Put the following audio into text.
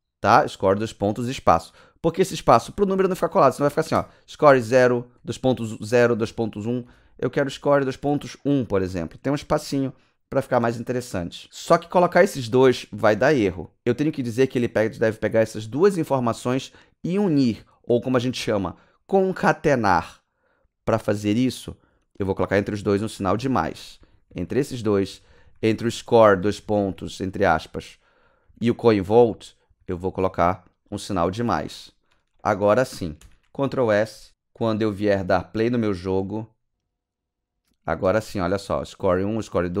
tá? Score, 2 pontos, espaço. Porque esse espaço, para o número não ficar colado, senão vai ficar assim, ó, score 0, 2.0, 2.1. Eu quero score 2.1, por exemplo. Tem um espacinho para ficar mais interessante. Só que colocar esses dois vai dar erro. Eu tenho que dizer que ele deve pegar essas duas informações e unir, ou como a gente chama, concatenar. Para fazer isso, eu vou colocar entre os dois um sinal de mais. Entre esses dois, entre o score, 2 pontos, entre aspas, e o coinvolt, eu vou colocar um sinal de mais. Agora sim, Ctrl S, quando eu vier dar play no meu jogo, agora sim, olha só, score 1, score 2,